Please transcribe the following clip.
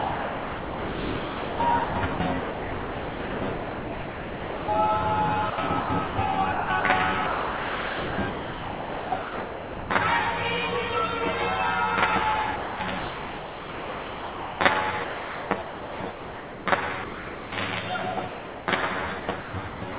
(no speech)